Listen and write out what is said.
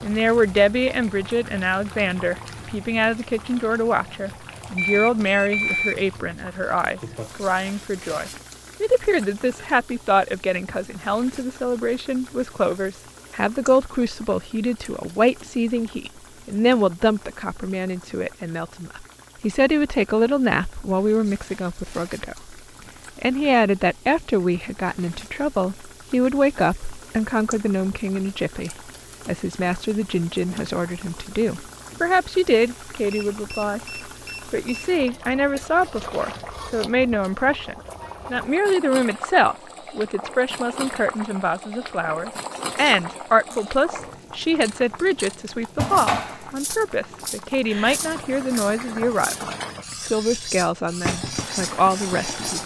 And there were Debbie and Bridget and Alexander, peeping out of the kitchen door to watch her, and dear old Mary with her apron at her eyes, crying for joy. It appeared that this happy thought of getting Cousin Helen to the celebration was Clover's. Have the gold crucible heated to a white seething heat, and then we'll dump the copper man into it and melt him up. He said he would take a little nap while we were mixing up with Ruggedo. And he added that after we had gotten into trouble, he would wake up and conquer the Gnome King in a jiffy, as his master the Jinjin has ordered him to do. Perhaps you did, Katie would reply. But you see, I never saw it before, so it made no impression. Not merely the room itself, with its fresh muslin curtains and vases of flowers, and, artful puss, she had set Bridget to sweep the hall, on purpose, that Katie might not hear the noise of the arrival. Silver scales on them, like all the rest of his